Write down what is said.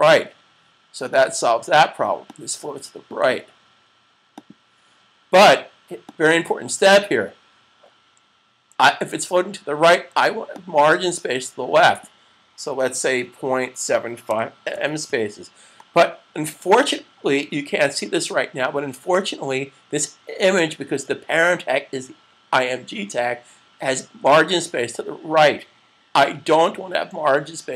right. So that solves that problem. This flow to the right. But, very important step here. If it's floating to the right, I want margin space to the left. So let's say 0.75 m spaces. But unfortunately, you can't see this right now, but unfortunately, this image, because the parent tag is the IMG tag, has margin space to the right. I don't want to have margin space